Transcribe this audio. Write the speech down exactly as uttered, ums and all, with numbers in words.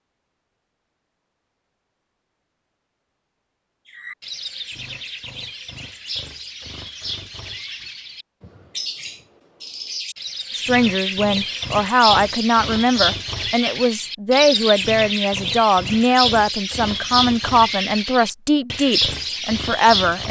Strangers, when or how I could not remember, and it was they who had buried me as a dog, nailed up in some common coffin, and thrust deep, deep, and forever